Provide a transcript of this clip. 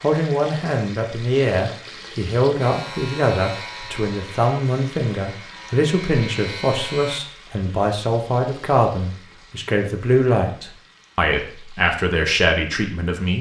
Holding one hand up in the air, he held up with the other, between the thumb and finger, a little pinch of phosphorus and bisulfide of carbon, which gave the blue light. Quiet after their shabby treatment of me.